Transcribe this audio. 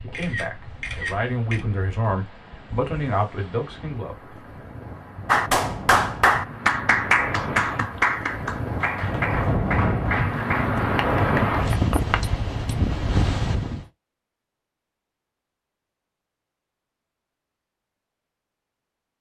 He came back, a riding whip under his arm, buttoning up a dogskin glove.